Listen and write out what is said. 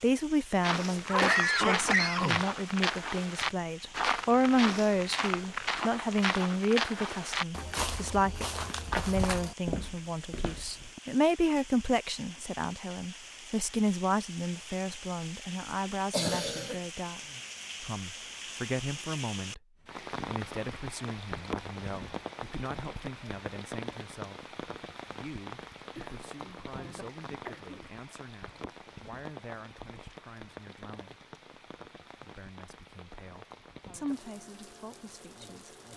These will be found among those whose chests and arms will not admit of being displayed, or among those who, not having been reared to the custom, dislike it, with many other things from want of use. "It may be her complexion," said Aunt Helen. "Her skin is whiter than the fairest blonde, and her eyebrows and lashes very dark." "Come, forget him for a moment, and instead of pursuing him, let him go." You could not help thinking of it and saying to herself, "You, who pursue crime so vindictively, answer now. Why are there unpunished crimes in your dwelling?" The Baroness became pale. Some places with faultless features,